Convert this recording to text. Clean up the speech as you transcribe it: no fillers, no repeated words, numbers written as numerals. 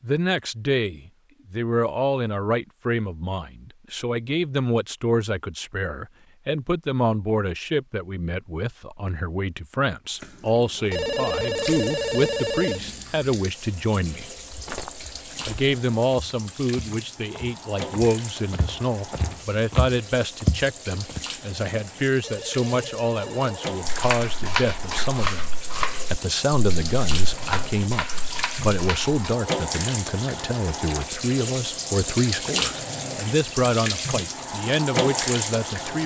The next day they were all in a right frame of mind, so I gave them what stores I could spare, and put them on board a ship that we met with on her way to France, all save 5, who, with the priest, had a wish to join me. I gave them all some food, which they ate like wolves in the snow, but I thought it best to check them, as I had fears that so much all at once would cause the death of some of them. At the sound of the guns I came up, but it was so dark that the men could not tell if there were 3 of us or 80. And this brought on a fight, the end of which was that the 3